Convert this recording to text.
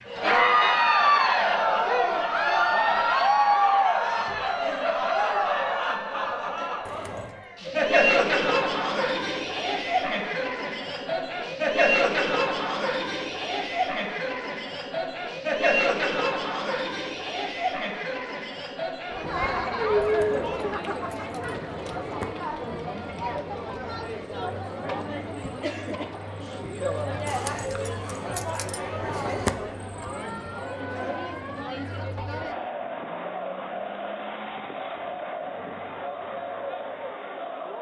(no speech)